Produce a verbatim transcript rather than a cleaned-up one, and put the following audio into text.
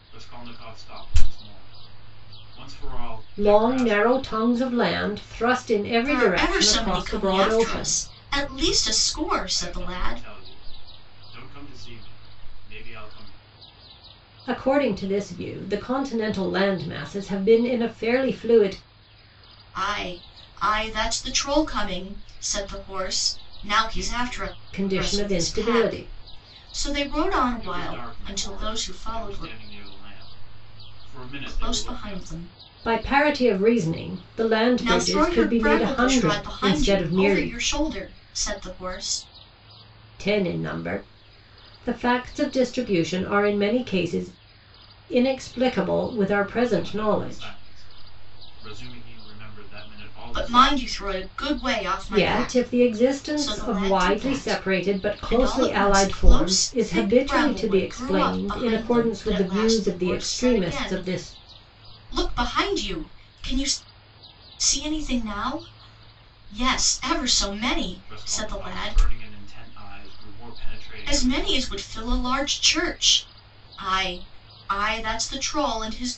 Let's call Nakov stop once more. Once for all. Long, narrow tongues of land thrust in every there direction ever so across the broad ocean. Us. At least a score, said the lad. Don't come to see me. Maybe I'll come. According to this view, the continental land masses have been in a fairly fluid... Aye, aye, that's the troll coming, said the horse. Now he's after a condition of instability. So they rode on a while, until those who followed were close behind them. By parity of reasoning, the land bridges could be made a hundred instead of merely over your shoulder, said the horse. Ten in number. The facts of distribution are in many cases inexplicable with our present knowledge. But mind you throw it a good way off my Yet, back. If the existence so the of widely separated but closely allied forms is habitually to be explained in accordance with the views of the extremists of this... Look behind you! Can you see anything now? Yes, ever so many, said the lad. As many as would fill a large church. Aye, aye, that's the troll and his